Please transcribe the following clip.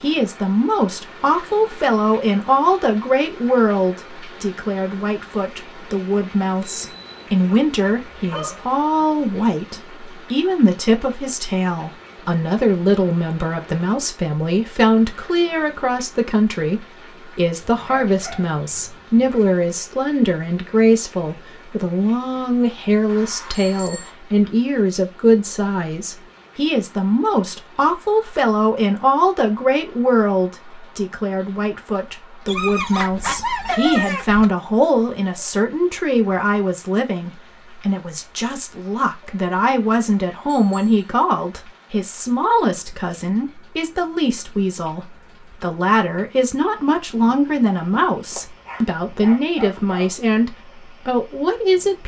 "He is the most awful fellow in all the great world," declared Whitefoot the wood mouse. "In winter he is all white, even the tip of his tail." Another little member of the mouse family found clear across the country is the harvest mouse. Nibbler is slender and graceful, with a long hairless tail and ears of good size. "He is the most awful fellow in all the great world," declared Whitefoot the wood mouse. "He had found a hole in a certain tree where I was living, and it was just luck that I wasn't at home when he called. His smallest cousin is the least weasel. The latter is not much longer than a mouse." About the native mice and what is it